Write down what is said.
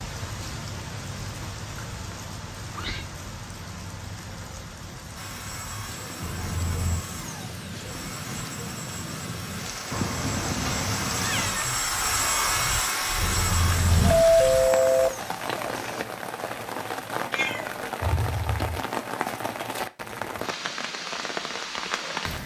(no speech)